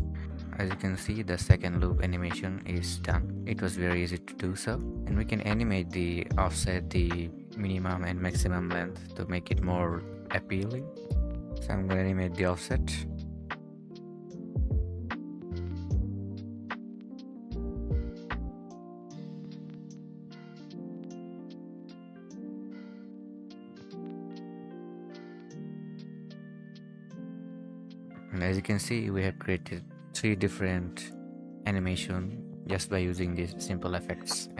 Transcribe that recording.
As you can see, the second loop animation is done. It was very easy to do so, and we can animate the offset, the minimum and maximum length to make it more appealing. So I'm going to animate the offset. And as you can see, we have created 3 different animations just by using these simple effects.